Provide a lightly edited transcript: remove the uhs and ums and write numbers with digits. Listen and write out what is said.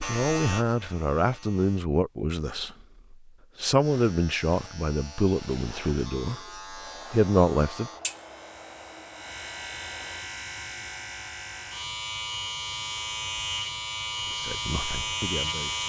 All we had for our afternoon's work was this. Someone had been shocked by the bullet that went through the door. He had not left it. He said nothing.